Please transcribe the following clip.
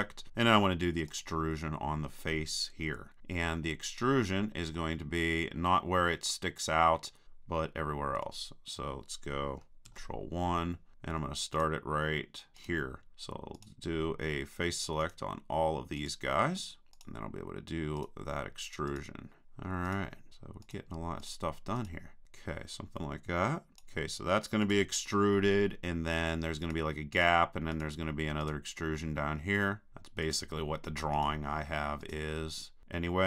And I want to do the extrusion on the face here. And the extrusion is going to be not where it sticks out, but everywhere else. So let's go Control 1, and I'm going to start it right here. So I'll do a face select on all of these guys, and then I'll be able to do that extrusion. All right, so we're getting a lot of stuff done here. Okay, something like that. Okay, so that's going to be extruded, and then there's going to be like a gap, and then there's going to be another extrusion down here. That's basically what the drawing I have is. Anyway,